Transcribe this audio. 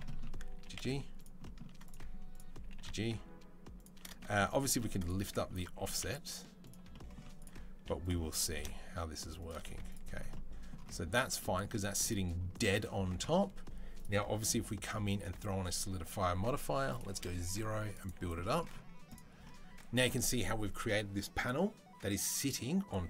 GG. GG. Obviously we can lift up the offset, but we will see how this is working. Okay, so that's fine because that's sitting dead on top. Now obviously if we come in and throw on a solidifier modifier, let's go 0 and build it up. Now you can see how we've created this panel that is sitting on